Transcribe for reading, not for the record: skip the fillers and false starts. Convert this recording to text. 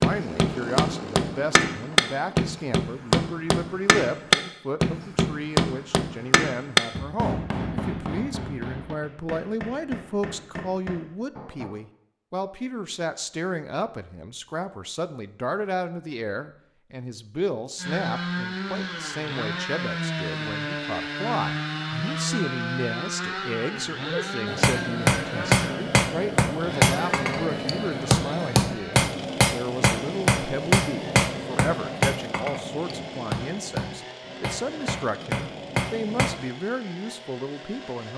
Finally, Curiosity got the best of him. Back he scampered, lipperty-lipperty-lip, to the foot of the tree in which Jenny Wren had her home. If you please, Peter inquired politely, why do folks call you Wood Pewee? While Peter sat staring up at him, Scrapper suddenly darted out into the air, and his bill snapped in quite the same way Chebec's did when he caught a fly. I don't see any nest or eggs or anything, said Peter testily. Right where the Laughing Brook entered the Smiling Pool, there was a little pebbly beach, forever catching all sorts of flying insects. It suddenly struck him that they must be very useful little people and